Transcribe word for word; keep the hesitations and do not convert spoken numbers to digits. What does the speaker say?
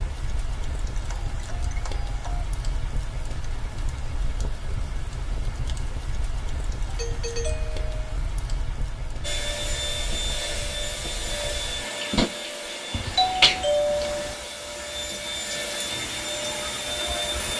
(no speech)